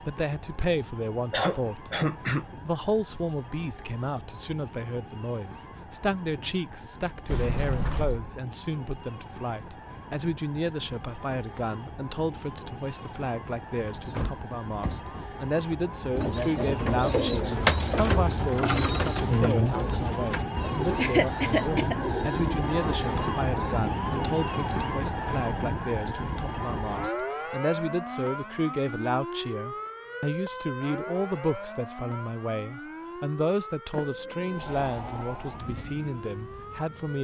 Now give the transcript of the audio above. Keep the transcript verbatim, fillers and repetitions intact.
but they had to pay for their want of thought. The whole swarm of bees came out as soon as they heard the noise, stung their cheeks, stuck to their hair and clothes, and soon put them to flight. As we drew near the ship, I fired a gun and told Fritz to hoist the flag like theirs to the top of our mast, and as we did so, the crew gave a loud cheer. Some of our stores we took up the stairs out of our way, and this gave us more room. As we drew near the ship, I fired a gun and told Fritz to hoist the flag like theirs to the top of our mast, and as we did so, the crew gave a loud cheer. I used to read all the books that fell in my way, and those that told of strange lands and what was to be seen in them had for me